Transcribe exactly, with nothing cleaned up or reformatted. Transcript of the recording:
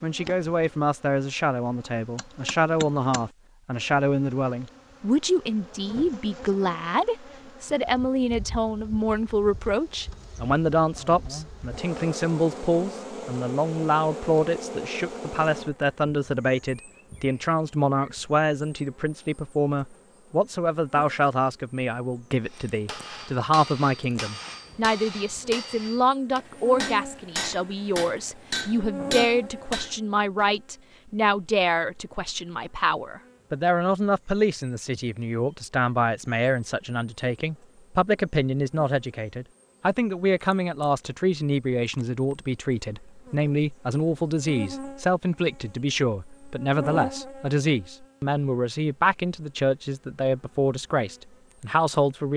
When she goes away from us, there is a shadow on the table, a shadow on the hearth, and a shadow in the dwelling. Would you indeed be glad? Said Emily in a tone of mournful reproach. And when the dance stops, and the tinkling cymbals pause, and the long loud plaudits that shook the palace with their thunders had abated, the entranced monarch swears unto the princely performer, "Whatsoever thou shalt ask of me, I will give it to thee, to the half of my kingdom." Neither the estates in Languedoc or Gascony shall be yours. You have dared to question my right, now dare to question my power. But there are not enough police in the city of New York to stand by its mayor in such an undertaking. Public opinion is not educated. I think that we are coming at last to treat inebriation as it ought to be treated, namely, as an awful disease, self-inflicted to be sure, but nevertheless, a disease. Men will receive back into the churches that they had before disgraced, and households will